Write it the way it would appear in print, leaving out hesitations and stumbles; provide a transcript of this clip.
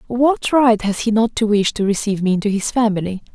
What right has he not to wish to receive me into his family?